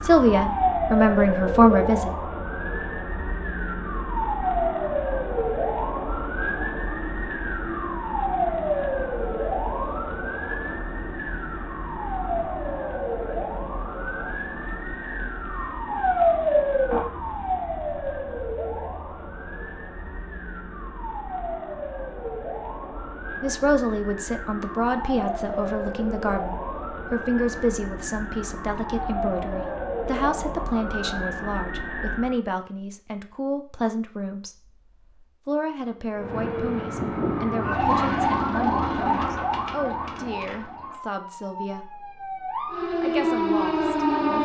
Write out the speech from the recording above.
Sylvia, remembering her former visit. Miss Rosalie would sit on the broad piazza overlooking the garden, her fingers busy with some piece of delicate embroidery. The house at the plantation was large, with many balconies and cool, pleasant rooms. Flora had a pair of white ponies, and there were pigeons and a number of dogs. "Oh dear," sobbed Sylvia. "I guess I'm lost."